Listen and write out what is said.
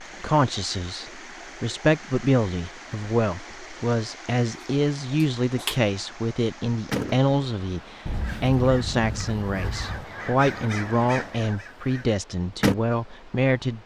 consciences, respectability of wealth was, as is usually the case with it in the annals of the Anglo-Saxon race, quite in the wrong and predestined to well-merited